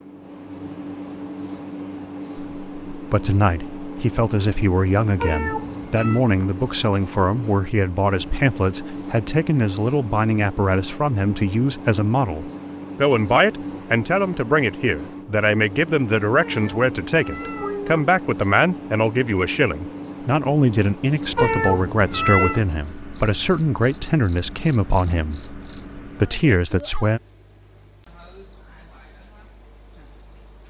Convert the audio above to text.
But tonight, he felt as if he were young again. That morning, the book-selling firm where he had bought his pamphlets had taken his little binding apparatus from him to use as a model. "Go and buy it, and tell them to bring it here, that I may give them the directions where to take it. Come back with the man, and I'll give you a shilling." Not only did an inexplicable regret stir within him, but a certain great tenderness came upon him. The tears that swam